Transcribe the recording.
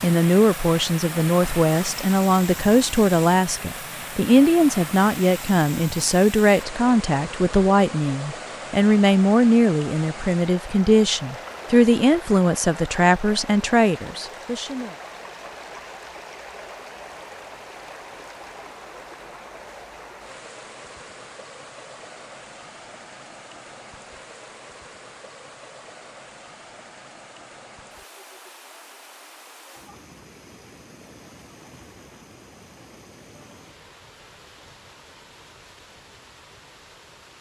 In the newer portions of the Northwest and along the coast toward Alaska, the Indians have not yet come into so direct contact with the white men and remain more nearly in their primitive condition through the influence of the trappers and traders, the Chinook.